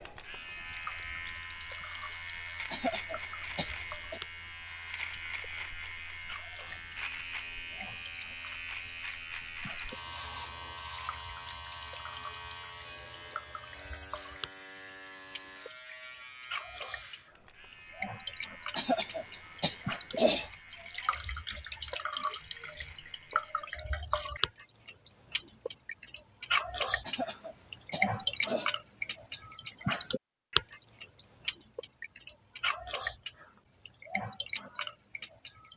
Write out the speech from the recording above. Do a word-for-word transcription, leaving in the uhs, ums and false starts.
(no speech)